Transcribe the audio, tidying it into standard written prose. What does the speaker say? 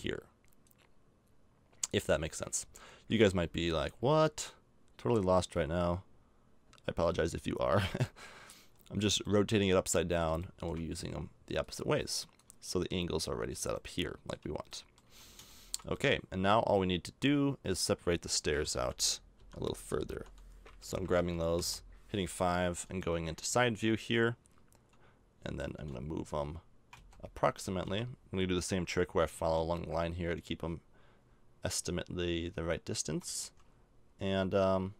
here, if that makes sense. You guys might be like, what? Totally lost right now. I apologize if you are. I'm just rotating it upside down, and we're using them the opposite ways. So the angles are already set up here like we want. Okay, and now all we need to do is separate the stairs out a little further. So I'm grabbing those, hitting 5 and going into side view here. And then I'm going to move them approximately. I'm going to do the same trick where I follow along the line here to keep them estimately the right distance. And